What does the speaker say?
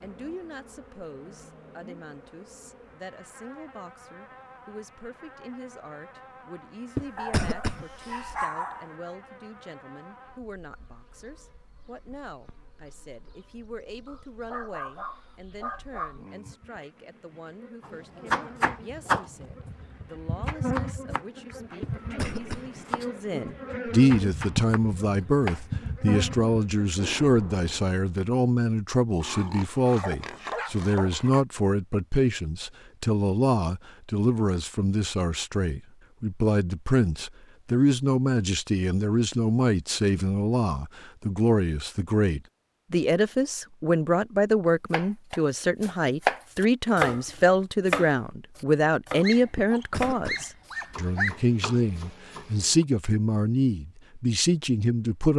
And do you not suppose, Adeimantus, that a single boxer who is perfect in his art would easily be a match for 2 stout and well-to-do gentlemen who were not boxers? What now, I said, if he were able to run away and then turn and strike at the one who first came up? Yes, he said, the lawlessness of which you speak too easily steals in. Indeed, at the time of thy birth, the astrologers assured thy sire that all manner of trouble should befall thee. So there is naught for it but patience, till Allah deliver us from this our strait. Replied the prince, there is no majesty and there is no might save in Allah, the glorious, the great. The edifice, when brought by the workmen to a certain height, 3 times fell to the ground, without any apparent cause. In the king's name, and seek of him our need, beseeching him to put